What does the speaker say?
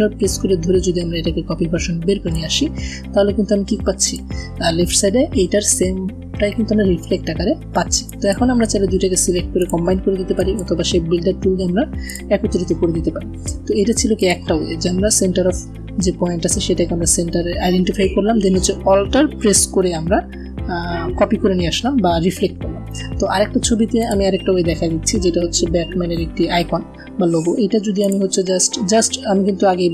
Press করে ধরে যদি আমরা এটাকে কপি ভার্সন বের করে নিয়ে আসি তাহলে কিন্তু আমি কি পাচ্ছি লেফট সাইডে এইটার সেমটাই কিন্তু আমরা রিফ্লেক্ট আকারে পাচ্ছি। তো এখন আমরা চাইলে দুইটাকে সিলেক্ট করে কম্বাইন করে দিতে পারি অথবা শেপ বিল্ডার টুল দিয়ে আমরা একত্রিত করে দিতে পারি। তো এটা ছিল কি একটা ওয়ে যে আমরা সেন্টার অফ যে পয়েন্ট আছে সেটাকে আমরা সেন্টারে আইডেন্টিফাই করলাম, দেন হচ্ছে অল্টার প্রেস করে আমরা কপি করে নিয়ে আসলাম বা রিফ্লেক্ট করলাম। তো আরেকটা ছবিতে আমি আরেকটা ওয়ে দেখা দিচ্ছি যেটা হচ্ছে ব্যাটম্যানের একটি আইকন বা লোগো। এটা যদি আমি হচ্ছে জাস্ট আমি কিন্তু আগে